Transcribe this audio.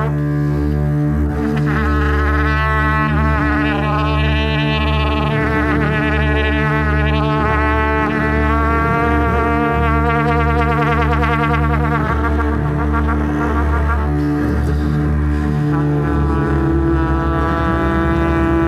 (no speech)